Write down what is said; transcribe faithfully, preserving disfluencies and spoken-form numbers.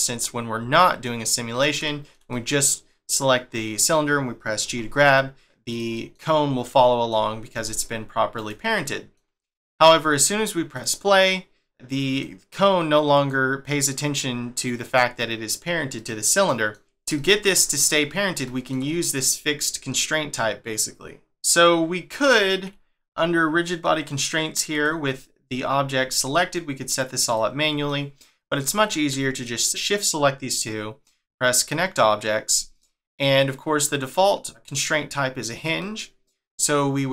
since when we're not doing a simulation and we just select the cylinder and we press G to grab, the cone will follow along because it's been properly parented. However, as soon as we press play, the cone no longer pays attention to the fact that it is parented to the cylinder. To get this to stay parented, we can use this fixed constraint type basically. So we could, under rigid body constraints here with the object selected, we could set this all up manually, but it's much easier to just shift select these two, press connect objects, and of course the default constraint type is a hinge. So we would